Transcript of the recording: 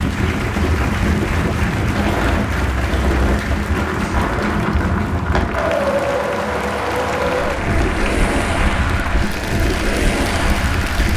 (no speech)